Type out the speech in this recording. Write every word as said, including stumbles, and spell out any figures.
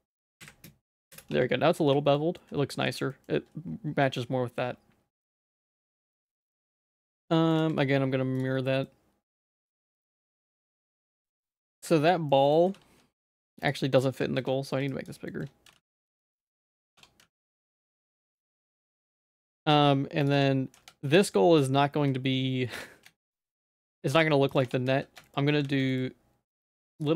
There we go. Now it's a little beveled. It looks nicer. It matches more with that. Um, again, I'm going to mirror that. So that ball actually doesn't fit in the goal, so I need to make this bigger. Um, and then this goal is not going to be, it's not going to look like the net. I'm going to do